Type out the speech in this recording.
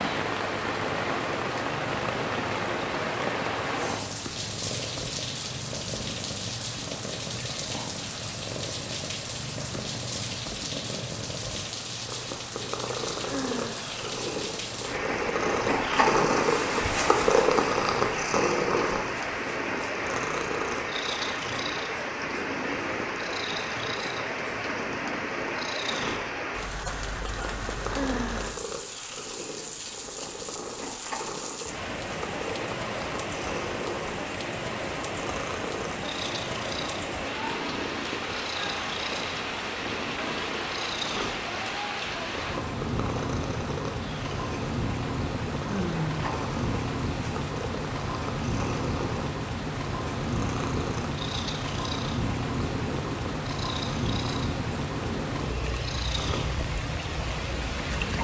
(no speech)